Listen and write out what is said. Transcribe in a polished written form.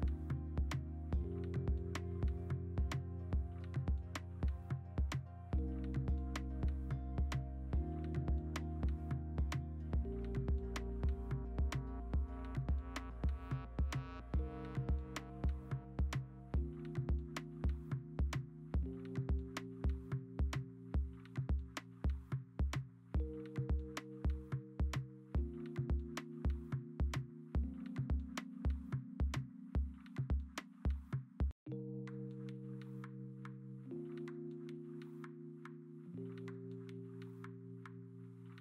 (no speech)